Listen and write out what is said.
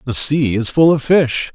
The sea is full of fish.